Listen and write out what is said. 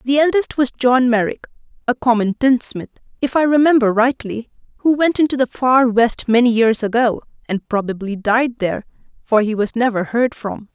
The eldest was John Merrick, a common tinsmith, if I remember rightly, who went into the far west many years ago and probably died there, for he was never heard from.